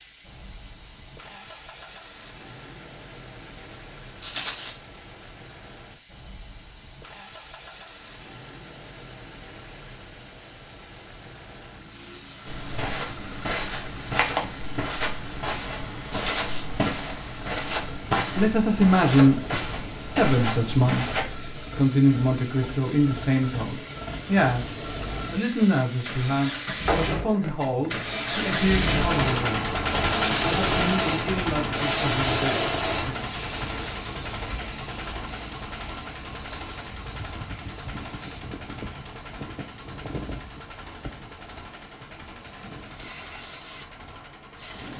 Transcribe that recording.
Let us imagine 7 such months, continued Monte Cristo in the same tone. Yes, a little nervous perhaps, but upon the whole, he appeared tolerable. I had to meet an illogical subject.